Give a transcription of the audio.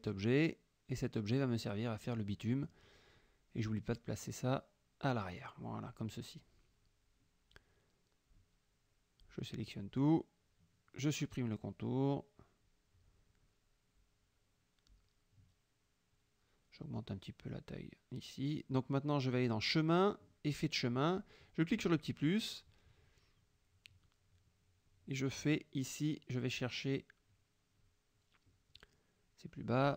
objet, et cet objet va me servir à faire le bitume. Et j'oublie pas de placer ça à l'arrière, voilà, comme ceci. Je sélectionne tout, je supprime le contour, j'augmente un petit peu la taille ici. Donc maintenant je vais aller dans chemin, effet de chemin, je clique sur le petit plus, et je fais ici, je vais chercher, c'est plus bas,